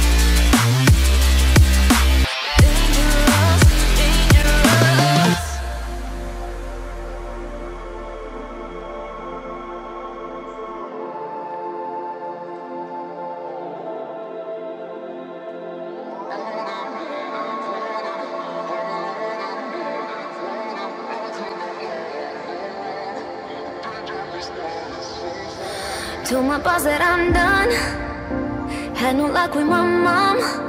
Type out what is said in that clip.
Told my boss that I'm done. Had no luck with my mom.